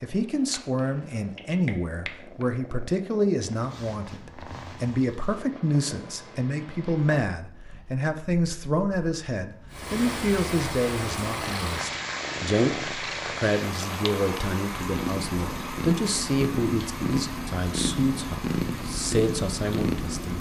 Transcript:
If he can squirm in anywhere where he particularly is not wanted, and be a perfect nuisance and make people mad and have things thrown at his head, then he feels his day has not been wasted. Jane, cried Mrs. Gill, returning to the housemaid, don't you see who it is? Child suits her, said Sir Simon Preston.